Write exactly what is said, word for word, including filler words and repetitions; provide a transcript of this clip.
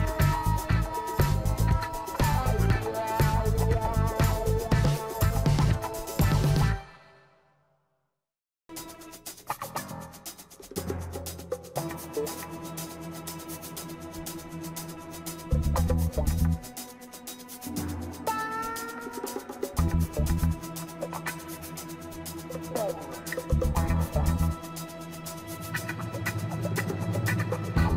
(no speech)